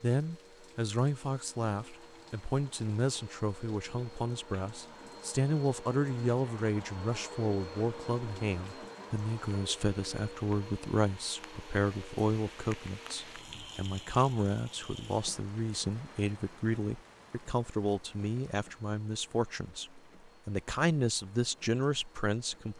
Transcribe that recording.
Then, as Running Fox laughed and pointed to the medicine trophy which hung upon his breast, Standing Wolf uttered a yell of rage and rushed forward, war club in hand. The negroes fed us afterward with rice prepared with oil of coconuts, and my comrades, who had lost their reason, ate of it greedily, very comfortable to me after my misfortunes. And the kindness of this generous prince completely